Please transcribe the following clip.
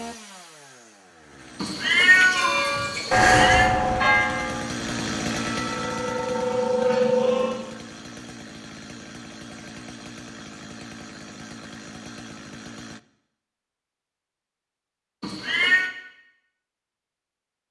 (no speech)